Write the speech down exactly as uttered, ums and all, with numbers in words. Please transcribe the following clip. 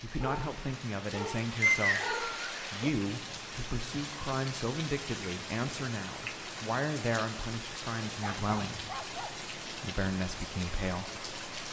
You could not help thinking of it and saying to yourself, you, who pursue crime so vindictively, answer now. Why are there unpunished crimes in your dwelling? The Baroness became pale.